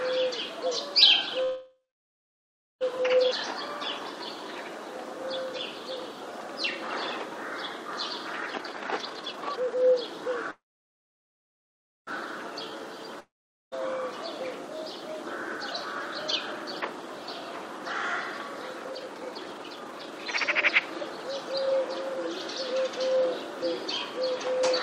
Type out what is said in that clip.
(no speech)